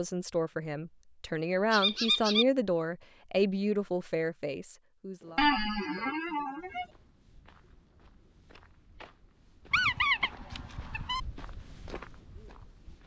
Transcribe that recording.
was in store for him. Turning around, he saw near the door a beautiful fair face, whose light...